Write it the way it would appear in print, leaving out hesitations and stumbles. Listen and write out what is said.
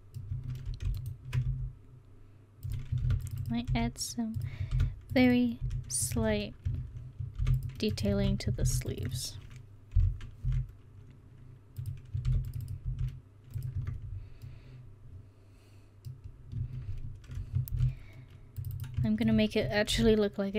Might add some very slight detailing to the sleeves. I'm gonna make it actually look like